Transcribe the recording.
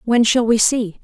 When shall we see?